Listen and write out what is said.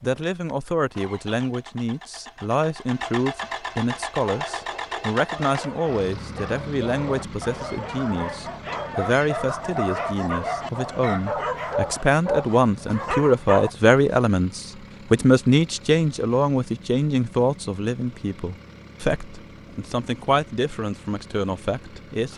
That living authority which language needs lies in truth in its scholars, in recognizing always that every language possesses a genius, a very fastidious genius of its own, expand at once and purify its very elements, which must needs change along with the changing thoughts of living people. Fact, and something quite different from external fact, is,